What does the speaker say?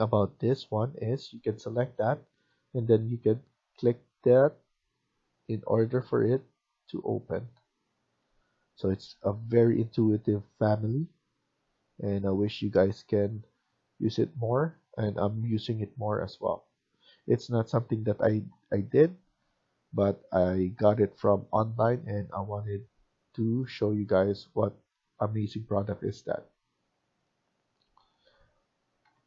about this one is you can select that, and then you can click that in order for it to open. So it's a very intuitive family, and I wish you guys can use it more, and I'm using it more as well. It's not something that I did, but I got it from online, and I wanted to show you guys what amazing product is that.